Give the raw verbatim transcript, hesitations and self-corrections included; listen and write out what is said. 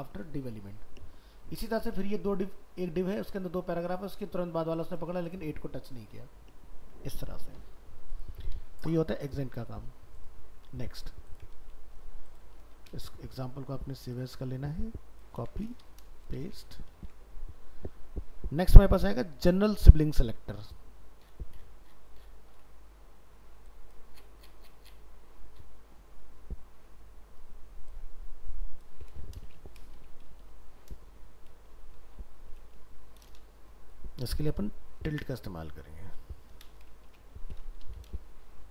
After div element. इसी तरह से फिर ये दो डिव, एक डिव है उसके अंदर दो पैराग्राफ है, उसके तुरंत बाद वाला उसने पकड़ा लेकिन एट को टच नहीं किया, इस तरह से। तो ये होता है एक्सटेंड का काम। नेक्स्ट इस एग्जांपल को आपने सेव एज कर लेना है, कॉपी पेस्ट। नेक्स्ट हमारे पास आएगा जनरल सिबलिंग सेलेक्टर। इसके लिए अपन टिल्ट का इस्तेमाल करेंगे।